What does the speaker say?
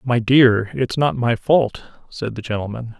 "My dear, it's not my fault," said the gentleman.